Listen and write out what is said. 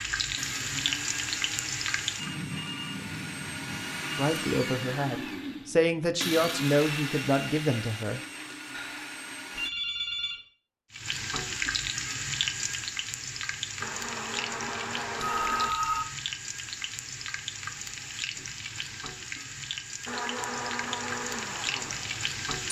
Slightly over her head, saying that she ought to know he could not give them to her.